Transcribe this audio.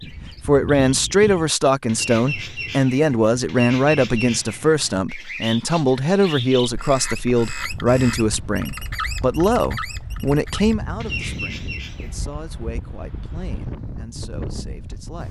for it ran straight over stock and stone, and the end was it ran right up against a fir stump and tumbled head over heels across the field right into a spring. But lo, when it came out of the spring, it saw its way quite plain, and so saved its life.